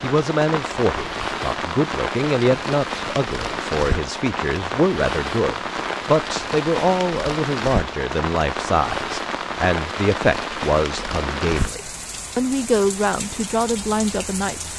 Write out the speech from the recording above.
He was a man of 40, not good-looking and yet not ugly, for his features were rather good, but they were all a little larger than life-size, and the effect was ungainly. When we go round to draw the blinds of the night,